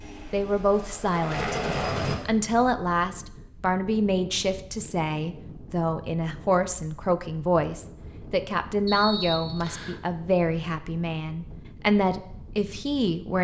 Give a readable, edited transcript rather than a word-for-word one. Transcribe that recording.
They were both silent, until at last Barnaby made shift to say, though in a hoarse and croaking voice, that Captain Malyoe must be a very happy man, and that if he were